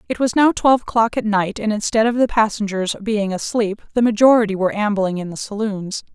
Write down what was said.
It was now 12 o'clock at night, and instead of the passengers being asleep, the majority were ambling in the saloons.